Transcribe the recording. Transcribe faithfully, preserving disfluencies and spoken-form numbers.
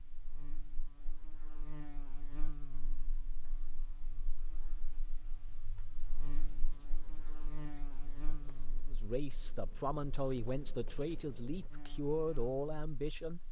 Race the promontory whence the traitor's leap cured all ambition.